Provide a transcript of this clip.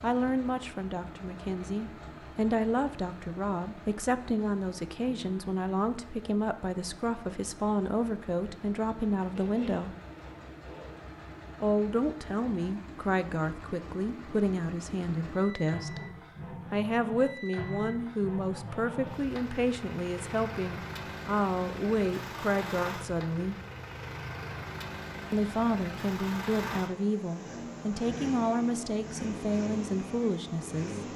I learned much from Dr. Mackenzie, and I love Dr. Rob, excepting on those occasions when I longed to pick him up by the scruff of his fallen overcoat and drop him out of the window. "Oh, don't tell me," cried Garth quickly, putting out his hand in protest. "I have with me one who most perfectly and patiently is helping—" "Oh, wait," cried Garth suddenly. "Only Father can bring good out of evil, and taking all our mistakes and failings and foolishnesses,